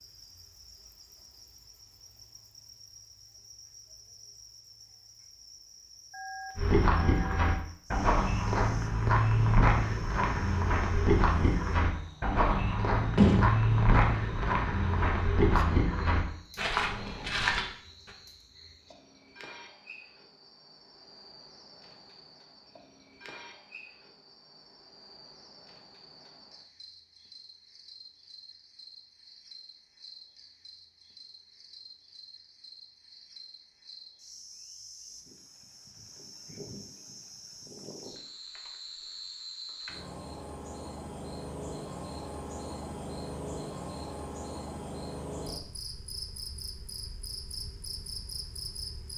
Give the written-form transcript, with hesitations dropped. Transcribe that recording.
(no speech)